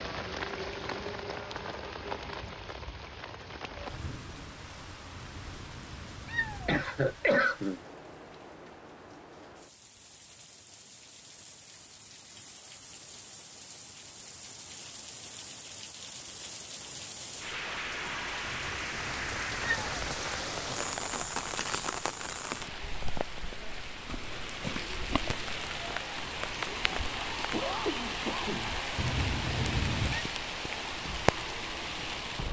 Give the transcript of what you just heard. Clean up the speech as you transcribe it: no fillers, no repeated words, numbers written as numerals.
(no speech)